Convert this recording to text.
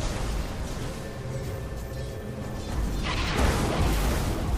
(no speech)